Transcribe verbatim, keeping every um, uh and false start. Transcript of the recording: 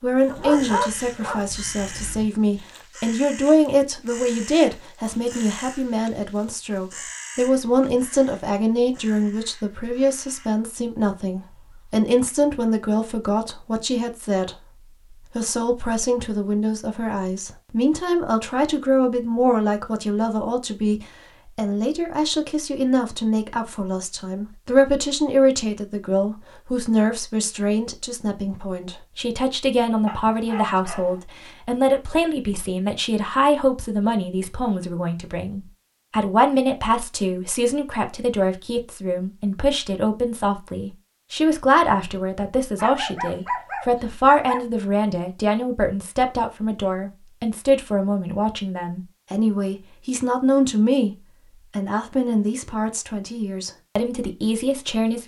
were an angel to sacrifice yourself to save me, and your doing it the way you did has made me a happy man at one stroke." There was one instant of agony during which the previous suspense seemed nothing. An instant when the girl forgot what she had said, her soul pressing to the windows of her eyes. "Meantime, I'll try to grow a bit more like what your lover ought to be, and later I shall kiss you enough to make up for lost time." The repetition irritated the girl, whose nerves were strained to snapping point. She touched again on the poverty of the household, and let it plainly be seen that she had high hopes of the money these poems were going to bring. At one minute past two, Susan crept to the door of Keith's room and pushed it open softly. She was glad afterward that this was all she did, for at the far end of the veranda, Daniel Burton stepped out from a door and stood for a moment watching them. "Anyway, he's not known to me, and I've been in these parts twenty years. Led him to the easiest chair in his